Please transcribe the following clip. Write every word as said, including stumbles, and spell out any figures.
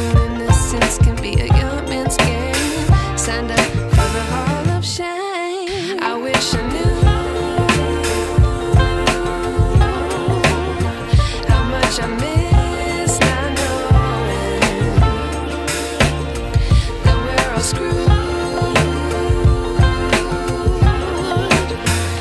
Innocence can be a young man's game. Signed up for the hall of shame. I wish I knew how much I miss not knowing that we're all screwed.